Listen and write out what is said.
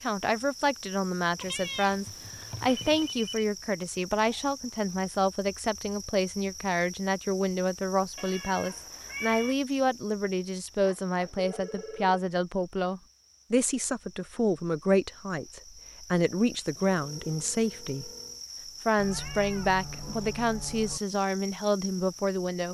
Count, I've reflected on the matter, said Franz. I thank you for your courtesy, but I shall content myself with accepting a place in your carriage and at your window at the Rospoli Palace, and I leave you at liberty to dispose of my place at the Piazza del Popolo. This he suffered to fall from a great height, and it reached the ground in safety. Franz sprang back, but the Count seized his arm and held him before the window.